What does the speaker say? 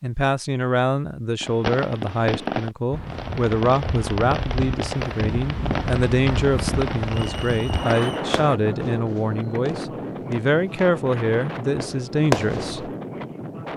and passing around the shoulder of the highest pinnacle, where the rock was rapidly disintegrating and the danger of slipping was great, I shouted in a warning voice, "Be very careful here, this is dangerous."